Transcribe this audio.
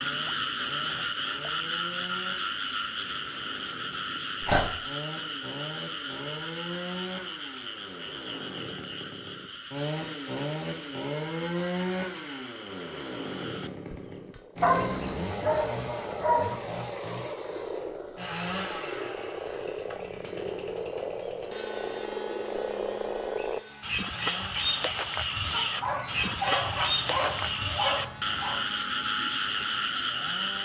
(no speech)